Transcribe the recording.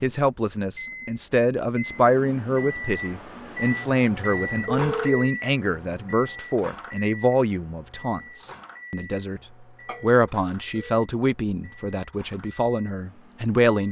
His helplessness, instead of inspiring her with pity, inflamed her with an unfeeling anger that burst forth in a volume of taunts in the desert, whereupon she fell to weeping for that which had befallen her, and wailing